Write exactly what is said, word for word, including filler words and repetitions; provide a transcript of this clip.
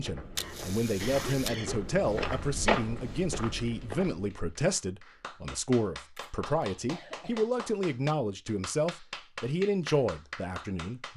and when they left him at his hotel, a proceeding against which he vehemently protested on the score of propriety, he reluctantly acknowledged to himself that he had enjoyed the afternoon